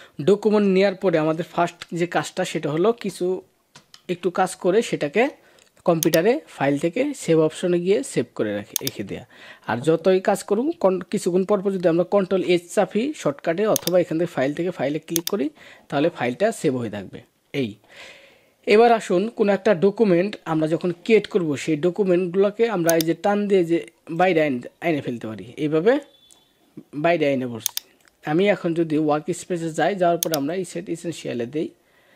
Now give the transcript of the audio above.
Document নেওয়ার পরে আমাদের ফার্স্ট যে কাজটা সেটা হলো একটু কাজ করে সেটাকে কম্পিউটারে ফাইল থেকে সেভ অপশনে গিয়ে সেভ করে রেখে দেওয়া। আর যতই কাজ করুন কিছুক্ষণ পর যদি আমরা কন্ট্রোল এচ চাপি শর্টকাটে অথবা এখান থেকে ফাইলে ক্লিক করি তাহলে ফাইলটা সেভ হয়ে থাকবে। এবার আসুন কোনো একটা ডকুমেন্ট আমরা যখন ক্রিয়েট করব সেই ডকুমেন্টগুলোকে আমরা এই যে টান দিয়ে যে বাইরে এনে ফেলতে পারি, এইভাবে বাইরে এনে বসছি। আমি এখন যদি ওয়ার্ক স্পেসে যাওয়ার পর আমরা এই সেট এসেনশিয়ালে দিই,